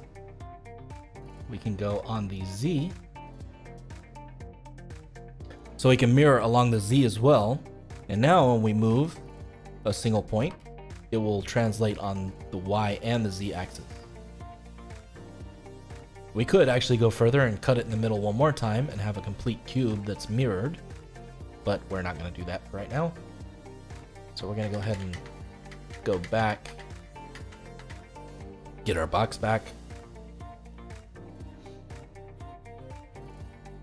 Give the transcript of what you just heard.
We can go on the Z. So we can mirror along the Z as well. And now when we move a single point, it will translate on the Y and the Z axis. We could actually go further and cut it in the middle one more time and have a complete cube that's mirrored, but we're not going to do that right now. So we're going to go ahead and go back, get our box back.